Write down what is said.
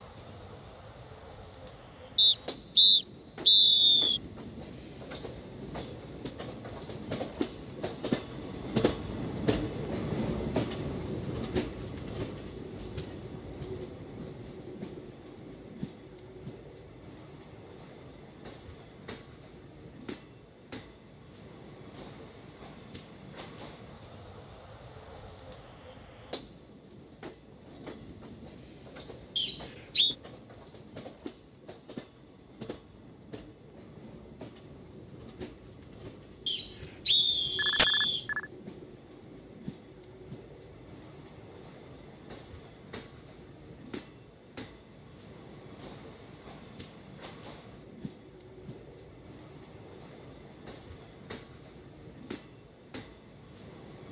(no speech)